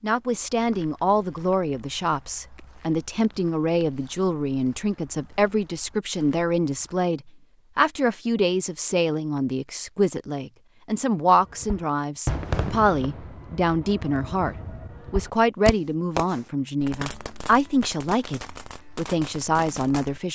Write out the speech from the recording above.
Notwithstanding all the glory of the shops, and the tempting array of the jewellery and trinkets of every description therein displayed, after a few days of sailing on the exquisite lake, and some walks and drives, Polly, down deep in her heart, was quite ready to move on from Geneva. "I think she'll like it," with anxious eyes on Mother Fisher.